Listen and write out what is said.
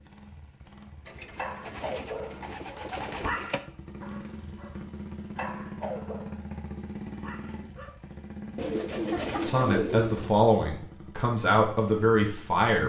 sonnet, as the following, comes out of the very fire